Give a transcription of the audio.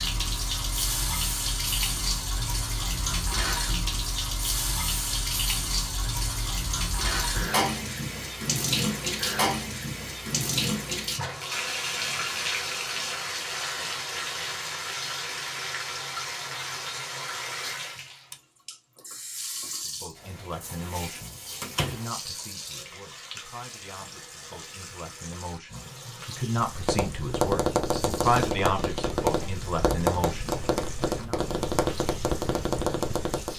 Both intellect and emotion. He could not proceed to his work. Deprived of the objects of both intellect and emotion. He could not proceed to his work. Deprived of the objects of both intellect and emotion.